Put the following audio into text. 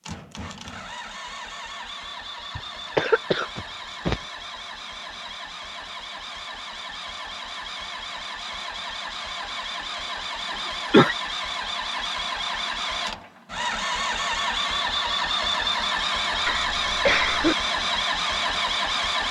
(no speech)